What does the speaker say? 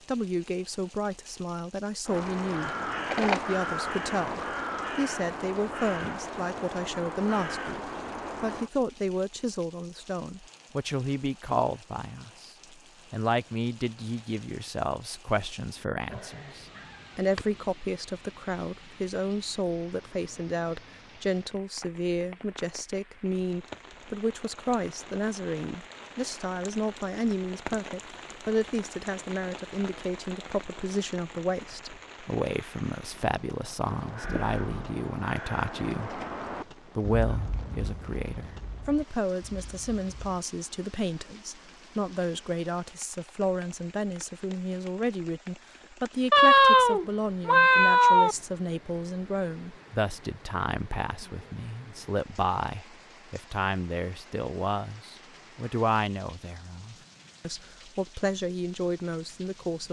W gave so bright a smile that I saw he knew. None of the others could tell. He said they were ferns, like what I showed them last week, but he thought they were chiseled on the stone. What shall he be called by us? And like me, did ye give yourselves questions for answers? And every copyist of the crowd, with his own soul that face endowed, gentle, severe, majestic, mean, but which was Christ, the Nazarene. This style is not by any means perfect, but at least it has the merit of indicating the proper position of the waist. Away from those fabulous songs did I lead you when I taught you. The will is a creator. From the poets Mr. Symonds passes to the painters, not those great artists of Florence and Venice of whom he has already written, but the eclectics of Bologna, the naturalists of Naples and Rome. Thus did time pass with me and slip by, if time there still was. What do I know thereof? What pleasure he enjoyed most in the course of